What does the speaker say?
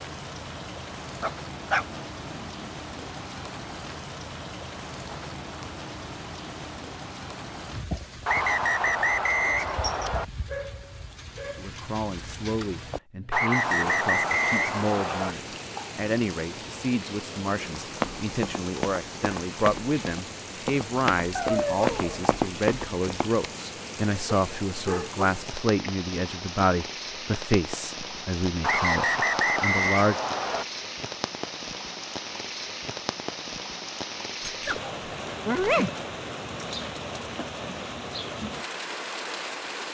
Crawling slowly and painfully across the heaped mold ground. At any rate, the seeds which the Martians, intentionally or accidentally, brought with them gave rise, in all cases, to red-colored growths, and I saw through a sort of glass plate near the edge of the body, the face, as we may call it, and the large...